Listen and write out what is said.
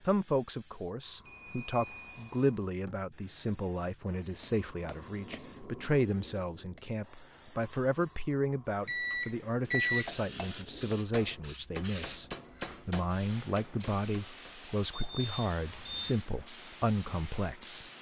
Some folks, of course, who talk glibly about the simple life when it is safely out of reach, betray themselves in camp by forever peering about for the artificial excitements of civilization which they miss. The mind, like the body, grows quickly hard, simple, uncomplex.